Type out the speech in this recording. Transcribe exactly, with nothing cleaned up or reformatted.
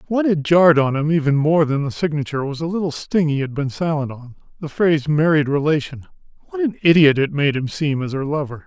What had jarred on him even more than the signature was a little sting he had been silent on, the phrase married relation. What an idiot it made him seem as her lover.